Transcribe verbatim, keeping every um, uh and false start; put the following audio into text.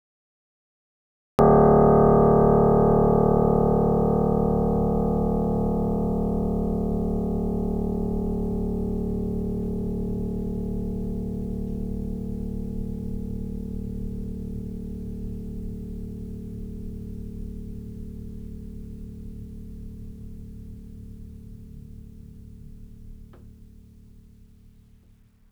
(no speech)